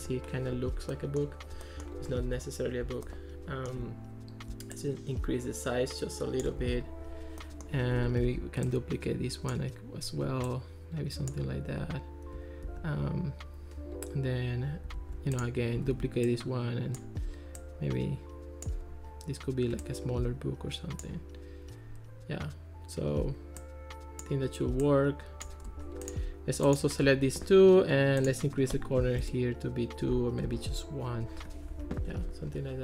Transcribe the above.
see, it kind of looks like a book. It's not necessarily a book. Let's increase the size just a little bit. Maybe we can duplicate this one as well, maybe something like that. And then, you know, again, duplicate this one, and maybe this could be like a smaller book or something. Yeah, so I think that should work. Let's also select these two, and let's increase the corners here to be 2 or maybe just 1. Yeah, something like that.